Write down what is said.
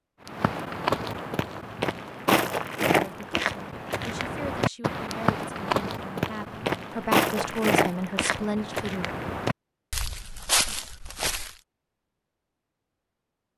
she feared that she would be very discontented and unhappy. Her back was towards him, and her splendid figure